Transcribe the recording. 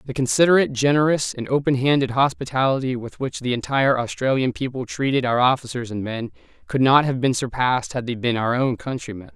The considerate, generous, and open-handed hospitality with which the entire Australian people treated our officers and men could not have been surpassed had they been our own countrymen.